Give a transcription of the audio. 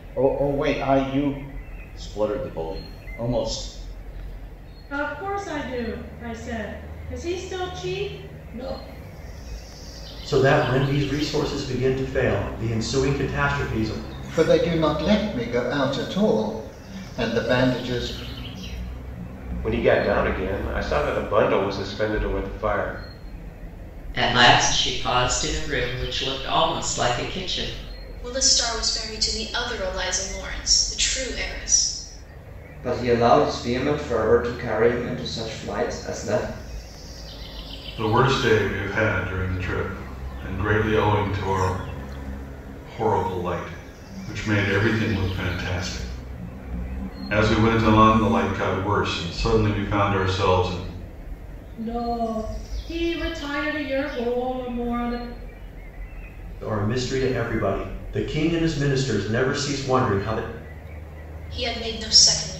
Oh wait, you... spluttered the bully. Almost. Of course I do, I said. Is he still chief? No. So that when these resources begin to fail, the ensuing catastrophes... For they do not let me go out at all. And the bandages... When he got down again, I saw that a bundle was suspended over the fire. At last she paused in a room which looked almost like a kitchen. Willis Starr was married to the other Eliza Lawrence, the true heiress. But he allowed his vehement fervor to carry him into such flights as that. The worst day we have had during the trip, and greatly owing to our horrible light, which made everything look fantastic. As we went on, the light got worse, and suddenly we found ourselves in... No, he retired a year ago or more on it. Are a mystery to everybody. The king and his ministers never cease wondering how the... He had made no second